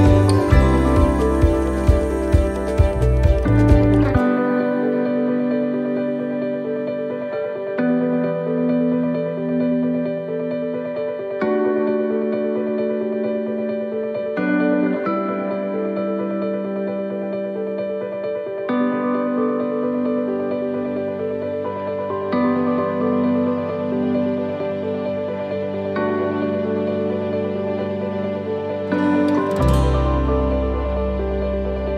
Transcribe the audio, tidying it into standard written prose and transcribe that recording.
(no speech)